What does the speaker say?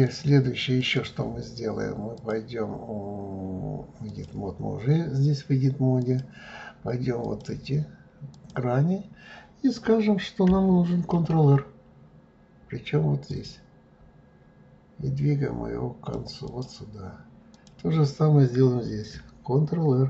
Следующее еще, что мы сделаем, мы пойдем в Edit Mode, мы уже здесь в Edit Mode, пойдем вот эти грани и скажем, что нам нужен Ctrl-R, причем вот здесь. И двигаем его к концу, вот сюда. То же самое сделаем здесь, Ctrl-R.